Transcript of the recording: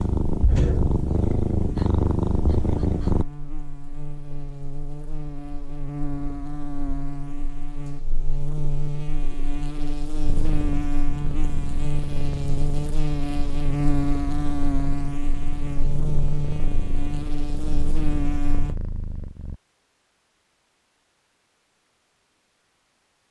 (no speech)